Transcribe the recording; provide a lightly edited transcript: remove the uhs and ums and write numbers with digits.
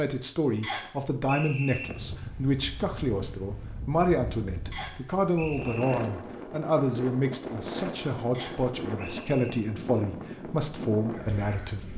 Its story of the diamond necklace in which Cagliostro, Marie Antoinette, the Cardinal de Rohan, and others were mixed in such a hodgepodge of rascality and folly, must form a narrative